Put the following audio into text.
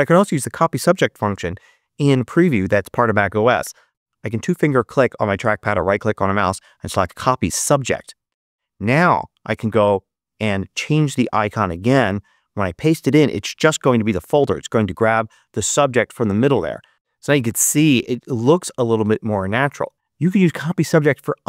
I can also use the copy subject function in Preview that's part of macOS. I can two-finger click on my trackpad or right-click on a mouse and select Copy Subject. Now I can go and change the icon again. When I paste it in, it's just going to be the folder. It's going to grab the subject from the middle there. So now you can see it looks a little bit more natural. You can use Copy Subject for